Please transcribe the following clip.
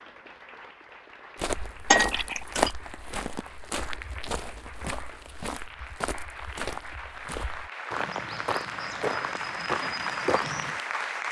(no speech)